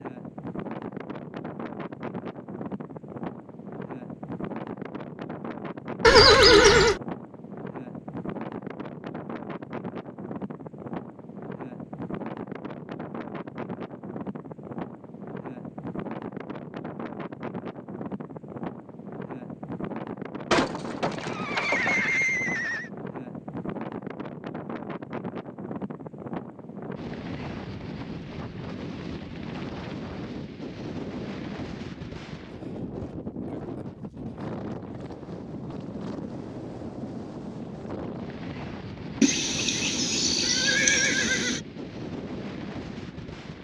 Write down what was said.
(no speech)